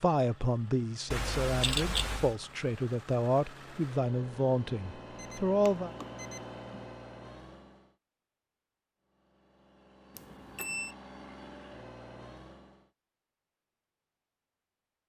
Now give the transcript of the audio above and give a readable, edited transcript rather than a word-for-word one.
Fie upon thee, said Sir Andred, false traitor that thou art, with thine of vaunting. For all that...